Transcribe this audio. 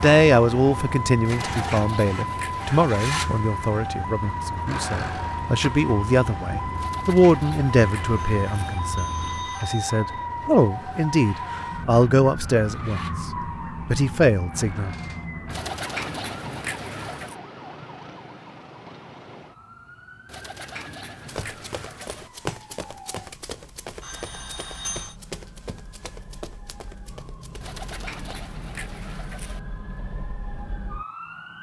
Today I was all for continuing to be farm bailiff. Tomorrow, on the authority of Robinson Crusoe, I should be all the other way. The warden endeavoured to appear unconcerned, as he said, "Oh, indeed, I'll go upstairs at once." But he failed signal.